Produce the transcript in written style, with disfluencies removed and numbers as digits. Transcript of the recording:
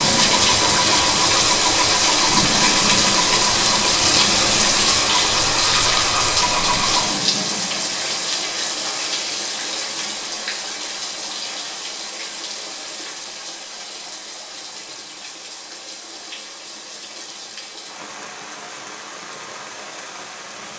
(no speech)